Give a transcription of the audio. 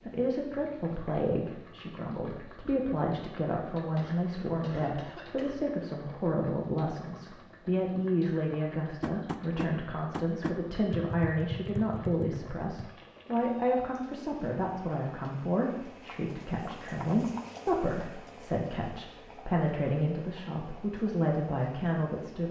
"It is a dreadful plague," she grumbled, "to be obliged to get up from one's nice warm bed for the sake of some horrible lessons." "Be at ease, Lady Augusta," returned Constance, with a tinge of irony she could not wholly suppress. "Why, I have come for supper, that's what I have come for!" shrieked Ketch, trembling. "Supper!" said Ketch, penetrating into the shop, which was lighted by a candle that stood